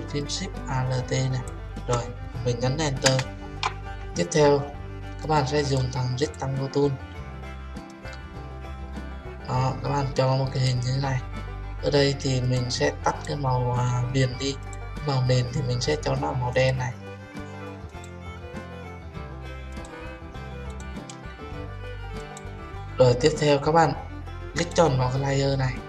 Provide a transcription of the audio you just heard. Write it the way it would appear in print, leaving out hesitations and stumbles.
phím Shift Alt này. Rồi mình nhấn Enter. Tiếp theo các bạn sẽ dùng thằng Rectangle Tool. Đó, các bạn cho một cái hình như thế này. Ở đây thì mình sẽ tắt cái màu viền đi, màu nền thì mình sẽ cho nó màu đen này. Rồi tiếp theo các bạn click chọn vào cái layer này,